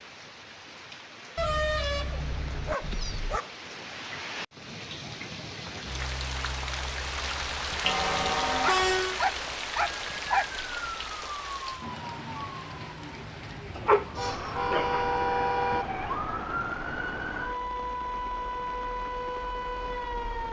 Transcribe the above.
(no speech)